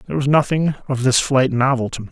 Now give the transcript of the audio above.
There was nothing of this flight in Novelton.